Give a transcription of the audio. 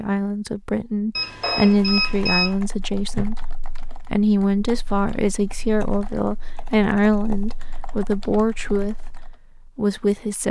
islands of Britain and in the 3 islands adjacent, and he went as far as Exeter Orville in Ireland, where the Boar Truith was with his